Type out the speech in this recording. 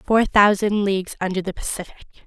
4,000 Leagues Under the Pacific.